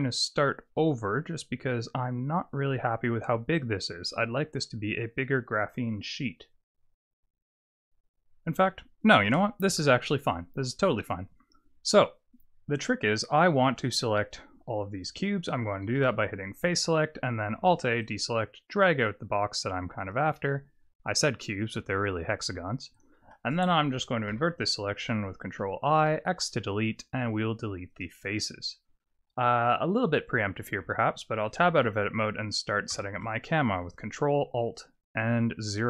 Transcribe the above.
I'm going to start over just because I'm not really happy with how big this is. I'd like this to be a bigger graphene sheet. In fact, no, you know what? This is actually fine. This is totally fine. So the trick is I want to select all of these cubes. I'm going to do that by hitting face select and then Alt-A, deselect, drag out the box that I'm kind of after. I said cubes, but they're really hexagons. And then I'm just going to invert this selection with Control-I, X to delete, and we'll delete the faces. A little bit preemptive here perhaps, but I'll tab out of edit mode and start setting up my camo with Control, Alt, and 0.